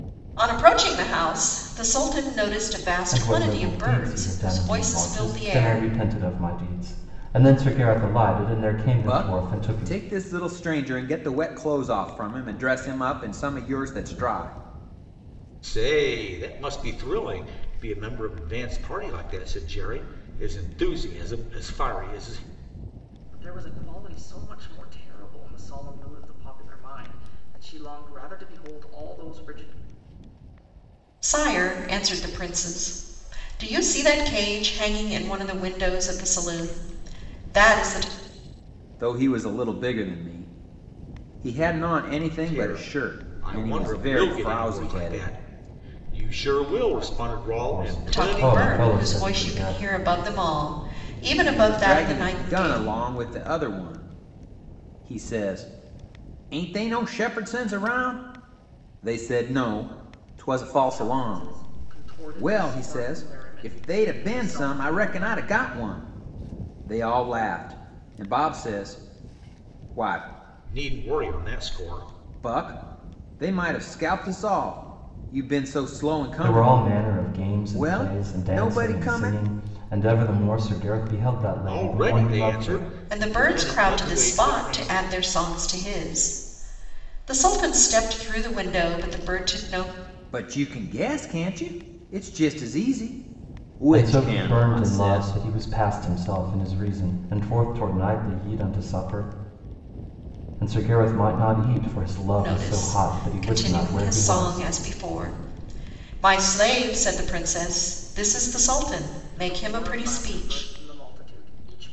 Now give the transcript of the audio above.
On approaching the house, the Sultan noticed a vast quantity of birds whose voices filled the air. Then I repented of my deeds. And then Sir Gareth alighted, and there came the dwarf and took him. Take this little stranger and get the wet clothes off from him and dress him up in some of yours that's dry. Say, that must be thrilling to be a member of an advanced party like that, said Jerry, his enthusiasm as fiery as his... There was a quality so much more terrible in the solemn mood of the popular mind that she longed rather to behold all those frigid... Sire, answered the princes, do you see that cage hanging in one of the windows of the saloon? That is the... Though he was a little bigger than me, he hadn't on anything but a shirt, and he was very frowsy-headed. You sure will, responded Rawl. The talking bird, whose voice you can hear above them all, even above that of the nightingale. Gun along with the other one. He says, ain't they no Shepherdsons around? They said no, 'twas a false alarm. Well, he says, if they'd have been some, I reckon I'd have got one. They all laughed, and Bob says, what? Needn't worry on that score. Buck, they might have scalped us all. You've been so slow and comfortable. There were all manner of games and plays and dancing and singing, and ever the more Sir Gareth beheld that lady. Already, they answered. And the birds crowd to the spot to add their songs to his. The Sultan stepped through the window, but the bird took no... But you can guess, can't you? It's just as easy. Which so he burned and lost that he was past himself in his reason, and forth toward night they eat unto supper. And Sir Gareth might not eat, for his love was so hot that he would not where he was. Song as before. My slave, said the princess, this is the Sultan. Make him a pretty speech.